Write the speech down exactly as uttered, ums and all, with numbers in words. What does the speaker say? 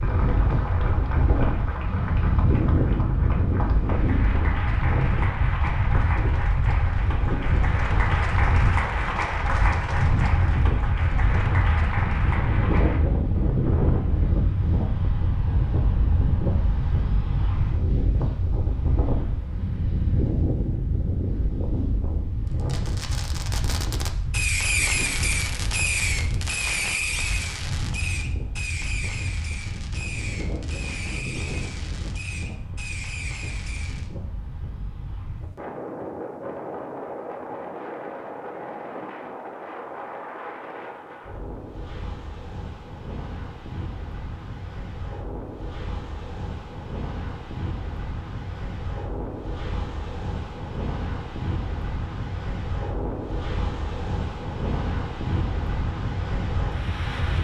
(no speech)